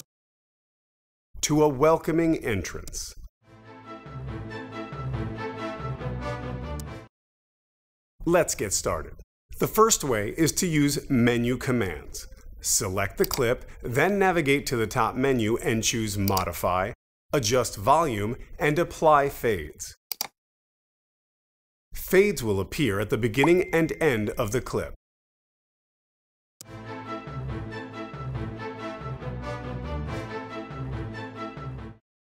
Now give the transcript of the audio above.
To a welcoming entrance. Let's get started. The first way is to use menu commands. Select the clip, then navigate to the top menu and choose Modify, Adjust Volume, and Apply Fades. Fades will appear at the beginning and end of the clip.